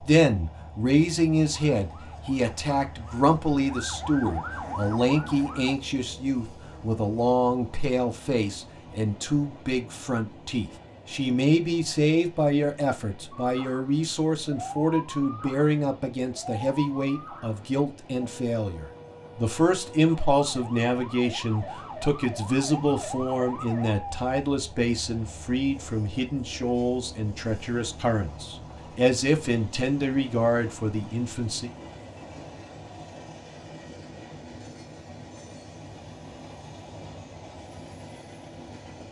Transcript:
Then, raising his head, he attacked Grumpily the steward, a lanky, anxious youth with a long, pale face and 2 big front teeth. She may be saved by your efforts, by your resource and fortitude bearing up against the heavy weight of guilt and failure. The first impulse of navigation took its visible form in that tideless basin freed from hidden shoals and treacherous currents, as if in tender regard for the infancy